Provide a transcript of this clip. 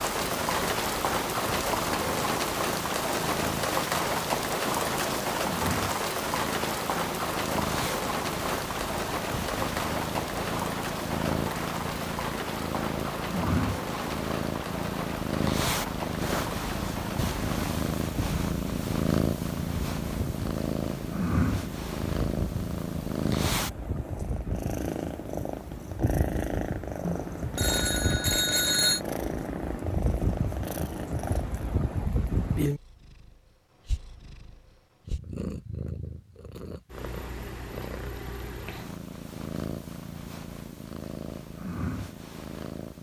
(no speech)